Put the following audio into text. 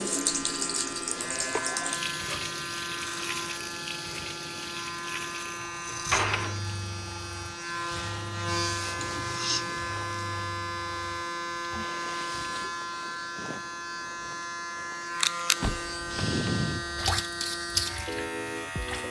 (no speech)